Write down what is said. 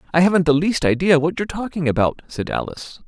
"I haven't the least idea what you're talking about," said Alice.